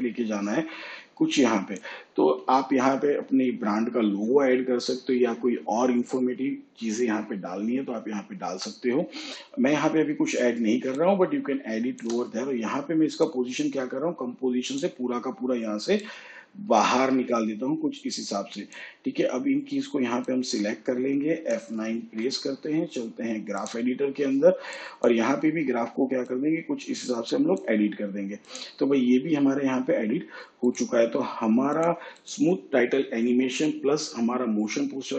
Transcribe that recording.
लेके जाना है कुछ यहाँ पे, तो आप यहाँ पे अपनी ब्रांड का लोगो ऐड कर सकते हो या कोई और इंफॉर्मेटिव चीज़ें यहाँ पे डालनी है तो आप यहाँ पे डाल सकते हो। मैं यहाँ पे अभी कुछ ऐड नहीं कर रहा हूँ, but you can add it lower there. और यहाँ पे मैं इसका पोजीशन क्या कर रहा हूँ, कंपोजिशन से पूरा का पूरा यहाँ से बाहर निकाल देता हूँ कुछ इस हिसाब से, ठीक है। अब इन कीज को यहाँ पे हम सिलेक्ट कर लेंगे, F9 प्रेस करते हैं, चलते हैं ग्राफ एडिटर के अंदर और यहाँ पे भी ग्राफ को क्या कर देंगे, कुछ इस हिसाब से हम लोग एडिट कर देंगे। तो भाई ये भी हमारे यहाँ पे एडिट हो चुका है। तो हमारा स्मूथ टाइटल एनिमेशन प्लस हमारा मोशन पोस्टर